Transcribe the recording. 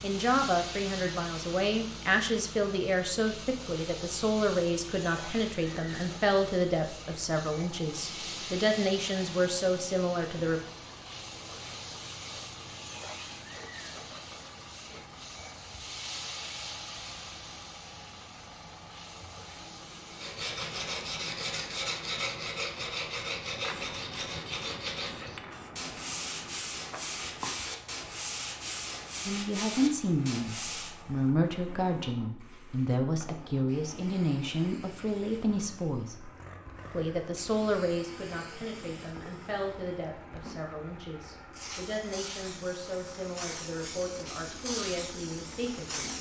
In Java, 300 miles away, ashes filled the air so thickly that the solar rays could not penetrate them and fell to the depth of several inches. The detonations were so similar to the And you haven't seen me, murmured her guardian, and there was a curious intonation of relief in his voice. That the solar rays could not penetrate them and fell to the depth of several inches. The detonations were so similar to the reports of artillery as to be mistaken for